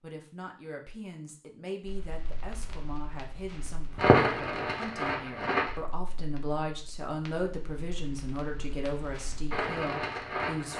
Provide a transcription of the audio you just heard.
but if not Europeans, it may be that the Esquimaux have hidden some product that they're hunting here. We're often obliged to unload the provisions in order to get over a steep hill, whose